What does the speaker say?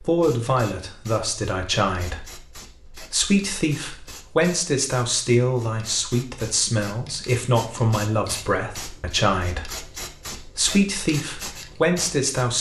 Forward violet, thus did I chide. Sweet thief, whence didst thou steal thy sweet that smells, if not from my love's breath? I chide. Sweet thief, whence didst thou